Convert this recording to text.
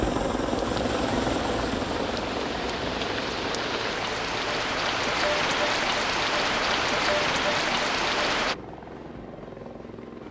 (no speech)